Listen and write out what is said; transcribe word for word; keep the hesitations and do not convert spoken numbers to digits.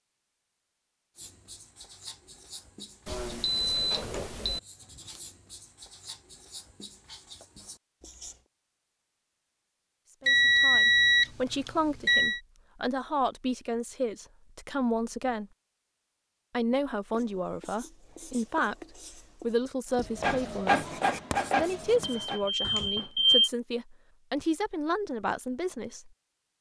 When she clung to him, and her heart beat against his, to come once again. I know how fond you are of her, in fact, with a little surface playfulness. Then it is Mister Roger Hamley, said Cynthia, and he's up in London about some business.